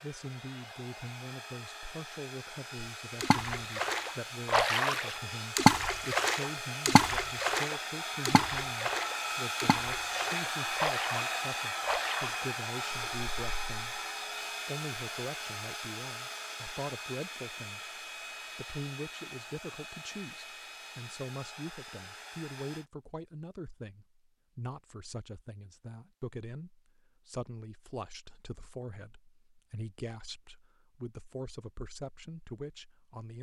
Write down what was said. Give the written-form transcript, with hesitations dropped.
This indeed gave him one of those partial recoveries of equanimity that were agreeable to him, which showed him that what was still first in his mind was the loss she herself might suffer. His divination grew breath then. Only her correction might be wrong. I thought of dreadful things, between which it was difficult to choose, and so must you have done. He had waited for quite another thing, not for such a thing as that. Took it in, suddenly flushed to the forehead, and he gasped with the force of a perception to which, on the